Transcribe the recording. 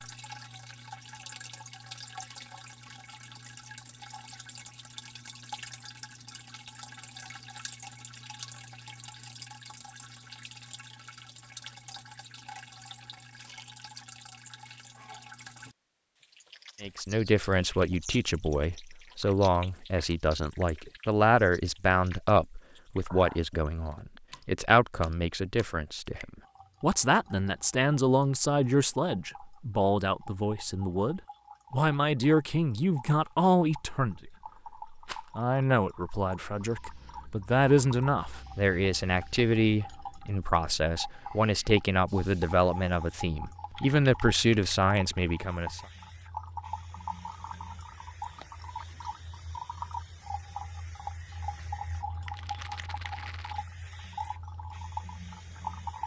Makes no difference what you teach a boy, so long as he doesn't like it. The latter is bound up with what is going on. Its outcome makes a difference to him. "What's that, then, that stands alongside your sledge?" bawled out the voice in the wood. "Why, my dear king, you've got all eternity." "I know it," replied Frederick, "but that isn't enough." There is an activity in process. One is taken up with the development of a theme. Even the pursuit of science may become an assignment.